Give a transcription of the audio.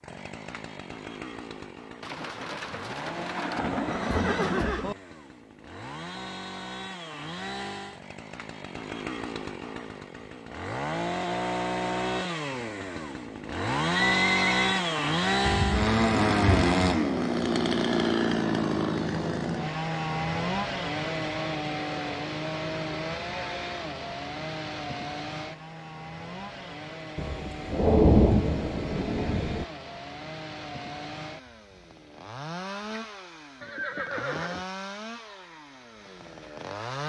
(no speech)